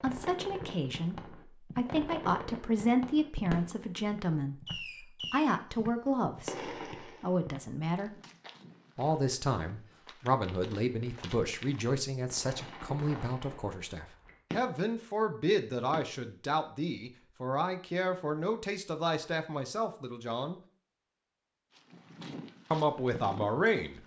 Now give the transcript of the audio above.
On such an occasion I think I ought to present the appearance of a gentleman. I ought to wear gloves. Oh, it doesn't matter." All this time Robin Hood lay beneath the bush, rejoicing at such a comely bout of quarterstaff. "Heaven forbid that I should doubt thee, for I care for no taste of thy staff myself, Little John." "Come up with a murrain.